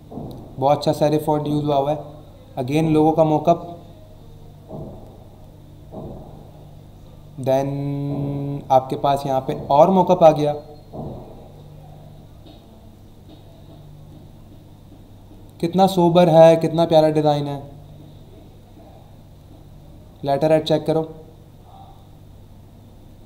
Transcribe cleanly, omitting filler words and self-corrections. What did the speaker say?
बहुत अच्छा serif font use हुआ है। अगेन लोगो का मोकअप, देन आपके पास यहाँ पे और मोकअप आ गया। कितना सोबर है, कितना प्यारा डिज़ाइन है। लेटर हेड चेक करो,